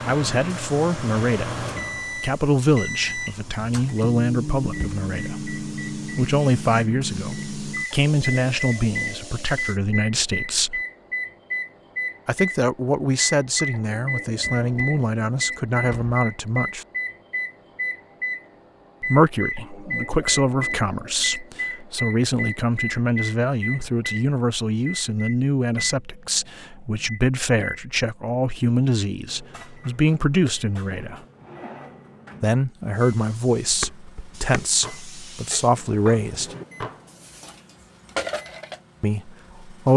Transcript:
I was headed for Nareda, capital village of the tiny lowland republic of Nareda, which only 5 years ago came into national being as a protectorate of the United States. I think that what we said sitting there with a slanting moonlight on us could not have amounted to much. Mercury, the quicksilver of commerce, so recently come to tremendous value through its universal use in the new antiseptics, which bid fair to check all human disease, was being produced in Nareda. Then I heard my voice, tense, but softly raised.